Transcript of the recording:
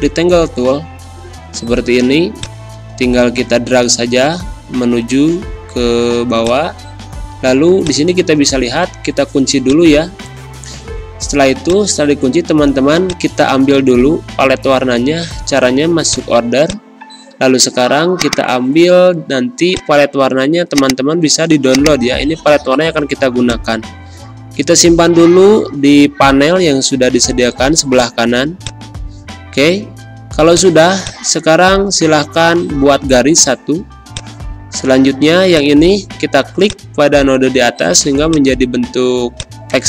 rectangle tool seperti ini, tinggal kita drag saja menuju ke bawah. Lalu di sini kita bisa lihat, kita kunci dulu ya. Setelah itu, setelah dikunci teman-teman, kita ambil dulu palet warnanya. Caranya masuk order. Lalu sekarang kita ambil nanti palet warnanya, teman-teman bisa di-download ya. Ini palet warna yang akan kita gunakan. Kita simpan dulu di panel yang sudah disediakan sebelah kanan. Oke. Kalau sudah, sekarang silahkan buat garis satu. Selanjutnya yang ini kita klik pada node di atas sehingga menjadi bentuk